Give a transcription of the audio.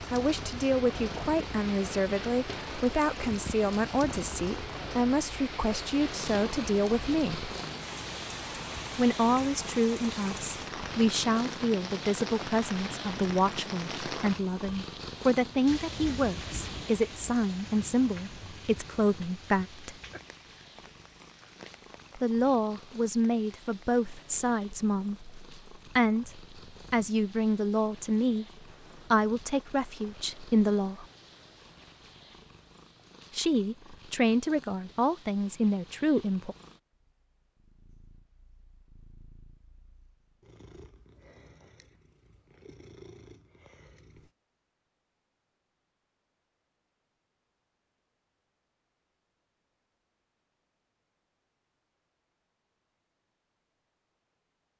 I wish to deal with you quite unreservedly, without concealment or deceit. I must request you so to deal with me. When all is true in us, we shall feel the visible presence of the watchful and loving. For the thing that he works is its sign and symbol, its clothing fact. The law was made for both sides, Mom. And, as you bring the law to me, I will take refuge in the law. She, trained to regard all things in their true import.